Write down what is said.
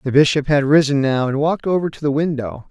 The bishop had risen now and walked over to the window.